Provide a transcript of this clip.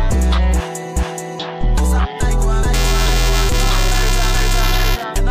(no speech)